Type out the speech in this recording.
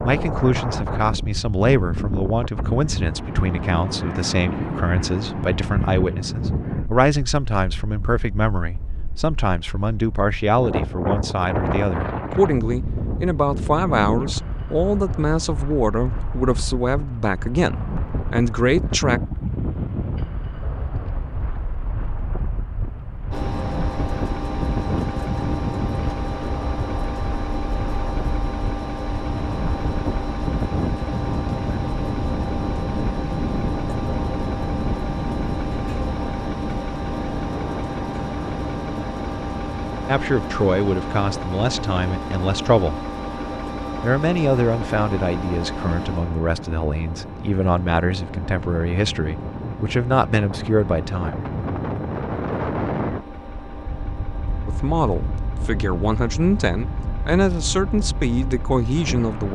My conclusions have cost me some labor from the want of coincidence between accounts of the same occurrences by different eyewitnesses, arising sometimes from imperfect memory, sometimes from undue partiality for one side or the other. Accordingly, in about 5 hours, all that mass of water would have swept back again, and great tract capture of Troy would have cost them less time and less trouble. There are many other unfounded ideas current among the rest of the Hellenes, even on matters of contemporary history, which have not been obscured by time. With model, figure 110, and at a certain speed the cohesion of the